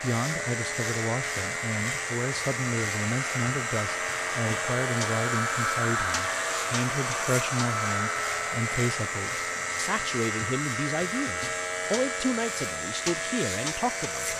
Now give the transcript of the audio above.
Beyond, I discovered a washroom, and, aware suddenly of an immense amount of dust I had acquired in gliding from side to I entered to freshen my hands and face upwards. Saturated him with these ideas. Only 2 nights ago we stood here and talked about them.